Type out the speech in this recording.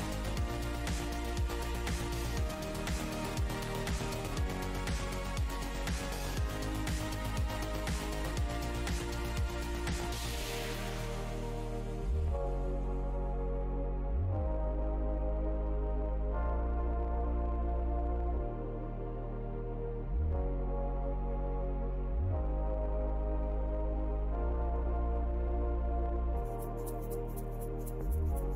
(no speech)